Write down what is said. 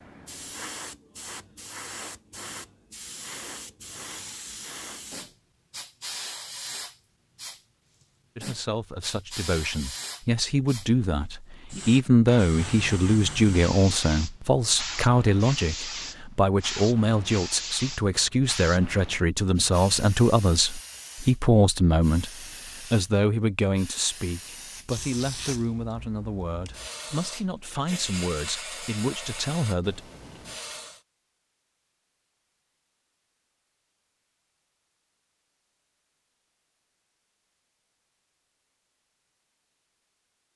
Herself of such devotion. Yes, he would do that, even though he should lose Julia also. False, cowardly logic, by which all male jilts seek to excuse their own treachery to themselves and to others. He paused a moment, as though he were going to speak, but he left the room without another word. Must he not find some words in which to tell her that